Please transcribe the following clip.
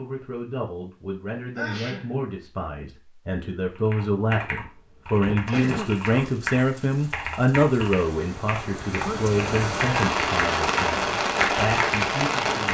overthrow doubled would render them yet more despised, and to their foes a laughing. For in view stood rank of seraphim, another row in posture to explode their second cloud of flame.